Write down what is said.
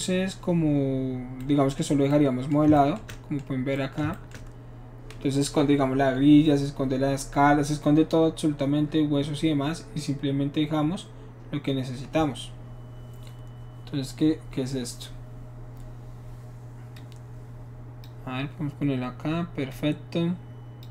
es como, digamos que solo dejaríamos modelado, como pueden ver acá. Entonces esconde, digamos, la grilla, se esconde la escala, se esconde todo, absolutamente, huesos y demás, y simplemente dejamos lo que necesitamos. Entonces, ¿qué es esto? A ver, podemos ponerlo acá, perfecto.